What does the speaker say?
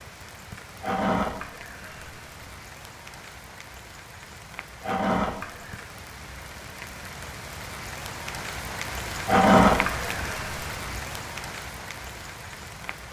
(no speech)